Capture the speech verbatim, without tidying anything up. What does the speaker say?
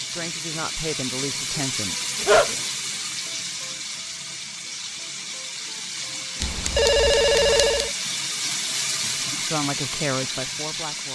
Stranger does not pay them the least attention. Drawn like a carriage by four black wolves.